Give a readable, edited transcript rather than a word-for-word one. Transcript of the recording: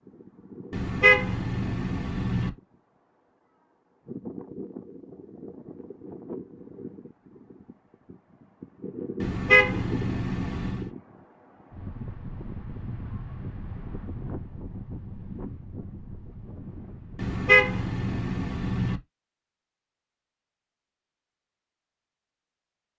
(no speech)